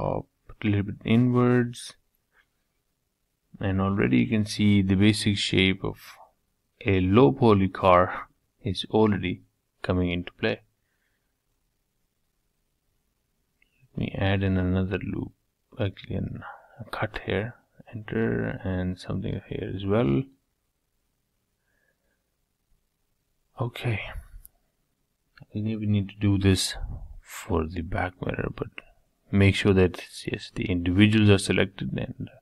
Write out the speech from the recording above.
Pop a little bit inwards, and already you can see the basic shape of a low poly car is already coming into play. Let me add in another loop, actually a cut here, enter, and something here as well. Okay, I think we need to do this for the back mirror, but make sure that yes, the individuals are selected and